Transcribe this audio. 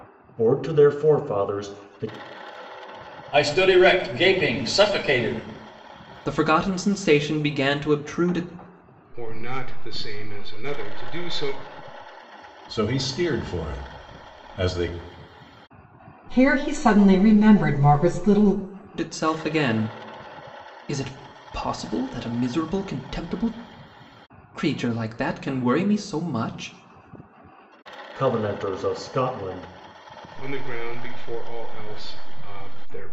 bore to their forefathers the... I stood erect, gaping, suffocated. The forgotten sensation began to obtrude... Or not the same as another to do so. So he steered for it, as they... Here he suddenly remembered Margaret's little... itself again. Is it possible that a miserable, contemptible creature like that can worry me so much? Covenanters of Scotland. On the ground before all else,